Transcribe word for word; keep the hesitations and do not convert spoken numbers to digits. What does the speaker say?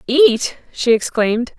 Eat? She exclaimed.